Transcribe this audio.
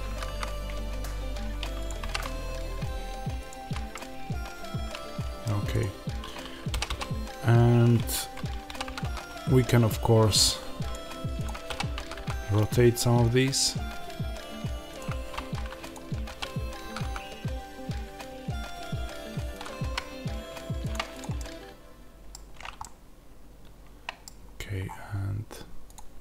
Okay. And we can of course rotate some of these. Okay, and